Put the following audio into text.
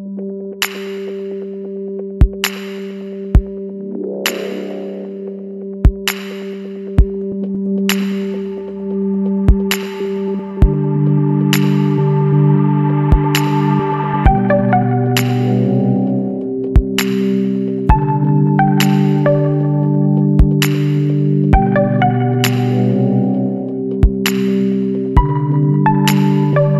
(no speech)